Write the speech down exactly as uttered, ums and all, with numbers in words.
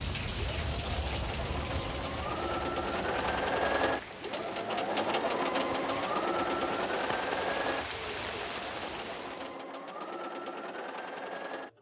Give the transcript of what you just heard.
(no speech)